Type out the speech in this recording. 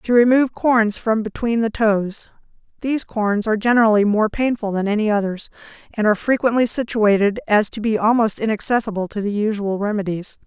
To remove corns from between the toes. These corns are generally more painful than any others, and are frequently situated as to be almost inaccessible to the usual remedies.